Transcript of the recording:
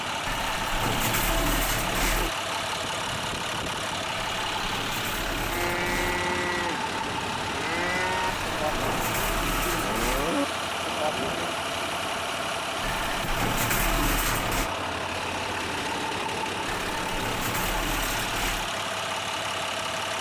(no speech)